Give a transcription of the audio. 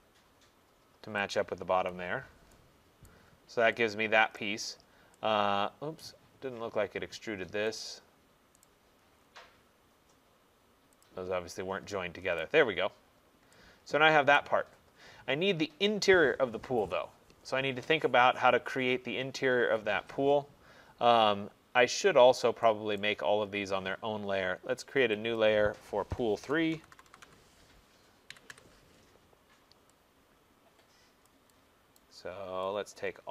to match up with the bottom there. So that gives me that piece. Oops, didn't look like it extruded this. Those obviously weren't joined together. There we go. So now I have that part. I need the interior of the pool though. So I need to think about how to create the interior of that pool. I should also probably make all of these on their own layer. Let's create a new layer for pool 3. So let's take